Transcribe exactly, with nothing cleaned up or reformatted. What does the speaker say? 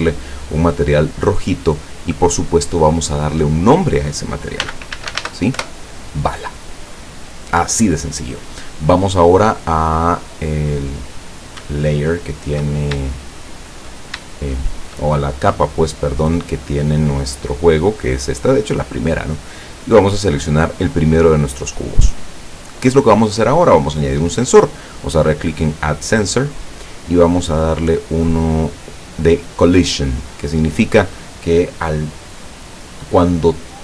un material rojito y por supuesto vamos a darle un nombre a ese material, ¿sí? Bala. Así de sencillo. Vamos ahora a el layer que tiene eh, o a la capa pues perdón que tiene nuestro juego, que es esta, de hecho la primera, ¿no? Y vamos a seleccionar el primero de nuestros cubos. ¿Qué es lo que vamos a hacer ahora? Vamos a añadir un sensor. Vamos a darle clic en Add Sensor y vamos a darle uno de Collision, que significa que al cuando